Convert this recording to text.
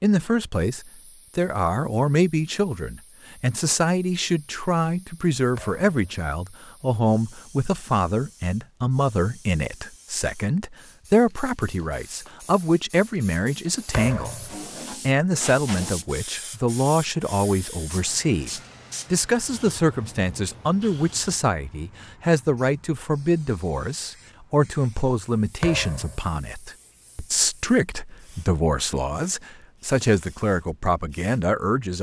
In the first place, there are or may be children, and society should try to preserve for every child a home with a father and a mother in it. Second, there are property rights, of which every marriage is a tangle, and the settlement of which the law should always oversee. Discusses the circumstances under which society has the right to forbid divorce or to impose limitations upon it. Strict divorce laws, such as the clerical propaganda urges